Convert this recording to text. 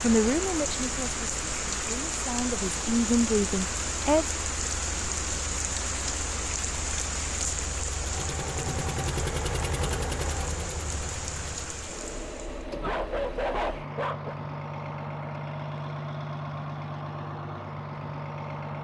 From the room in which Nicholas was sleeping came the sound of his even breathing.